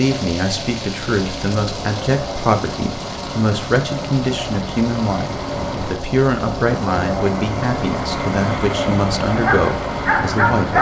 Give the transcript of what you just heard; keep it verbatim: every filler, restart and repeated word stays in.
Believe me, I speak the truth, the most abject poverty, the most wretched condition of human life, of the pure and upright mind, would be happiness to that which he must undergo as the wife